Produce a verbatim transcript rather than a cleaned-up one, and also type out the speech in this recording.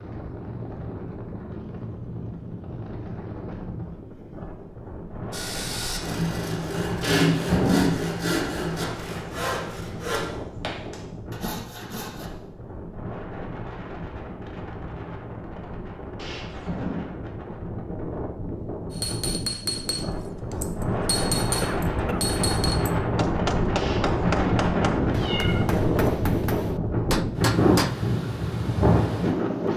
(no speech)